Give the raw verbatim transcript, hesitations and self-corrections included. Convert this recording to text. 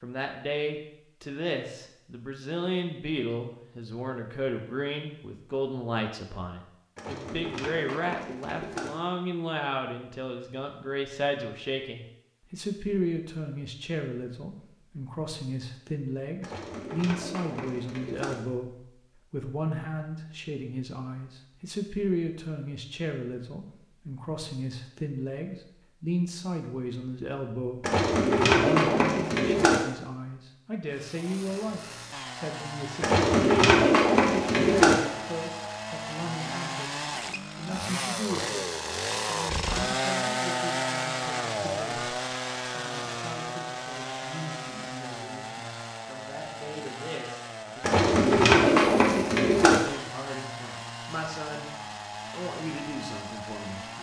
From that day to this, the Brazilian beetle has worn a coat of green with golden lights upon it. The big gray rat laughed long and loud until his gaunt gray sides were shaking. His superior turning his chair a little and crossing his thin legs, leaned sideways on his elbow, with one hand shading his eyes. His superior turning his chair a little and crossing his thin legs, leaned sideways on his elbow, with one hand shading his eyes. I dare say you are right, said the assistant. First, at London Attic, nothing to do with it. My son, I want you to do something for me.